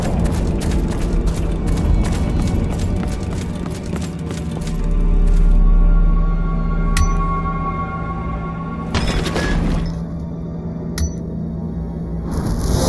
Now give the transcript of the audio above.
(no speech)